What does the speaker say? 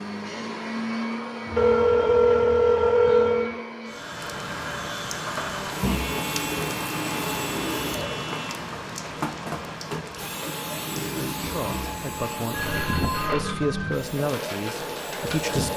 Most fierce personalities, each